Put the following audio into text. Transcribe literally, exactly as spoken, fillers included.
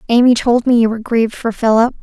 Amy told me you were grieved for Philip.